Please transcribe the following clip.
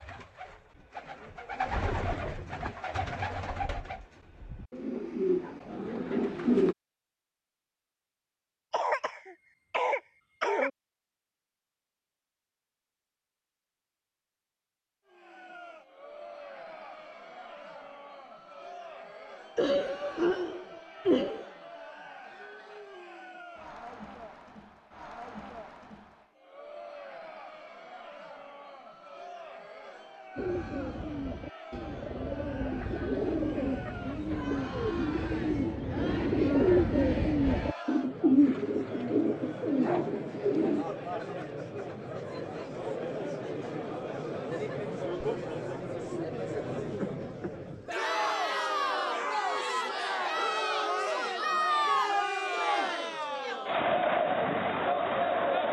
(no speech)